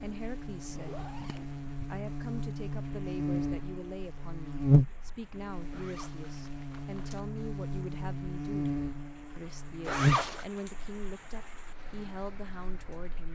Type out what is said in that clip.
And Heracles said, I have come to take up the labors that you will lay upon me. Speak now, Eurystheus, and tell me what you would have me do. Eurystheus, and when the king looked up, he held the hound toward him